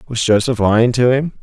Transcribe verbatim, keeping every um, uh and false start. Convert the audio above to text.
Was Joseph lying to him?